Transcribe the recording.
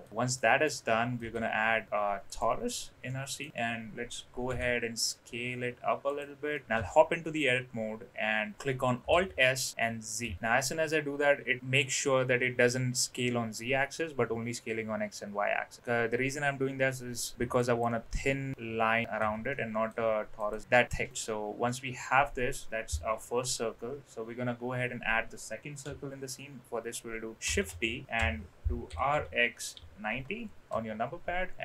Once that is done, we're going to add a torus in our scene, and let's go ahead and scale it up a little bit. Now I'll hop into the edit mode and click on Alt S and Z. Now as soon as I do that, it makes sure that it doesn't scale on Z axis, but only scaling on X and Y axis. The reason I'm doing this is because I want a thin line around it and not a torus that thick. So once we have this, that's our first circle. So we're going to go ahead and add the second circle in the scene. For this, we'll do Shift D and do RX90 on your number pad.